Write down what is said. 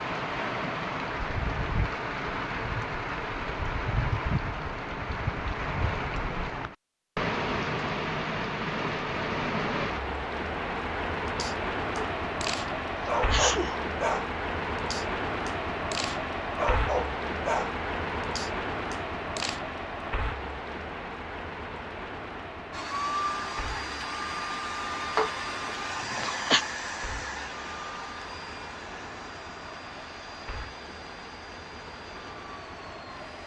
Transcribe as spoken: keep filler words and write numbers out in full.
(no speech)